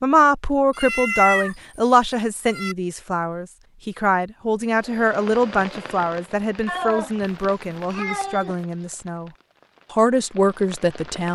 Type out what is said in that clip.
"Mamma, poor crippled darling, Elisha has sent you these flowers," he cried, holding out to her a little bunch of flowers that had been frozen and broken while he was struggling in the snow. "Hardest workers that the town